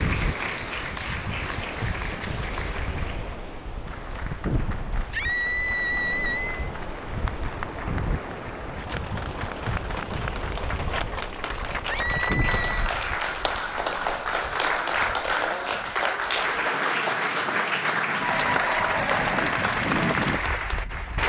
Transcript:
(no speech)